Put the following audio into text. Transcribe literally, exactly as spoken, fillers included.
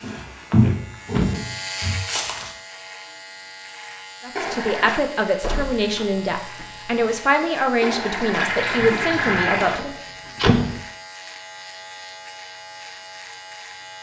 To the epoch of its termination in death, and it was finally arranged between us that he would send for me about